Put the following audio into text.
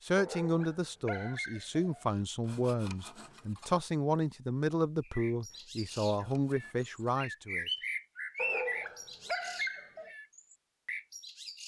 Searching under the stones, he soon found some worms, and tossing one into the middle of the pool, he saw a hungry fish rise to it.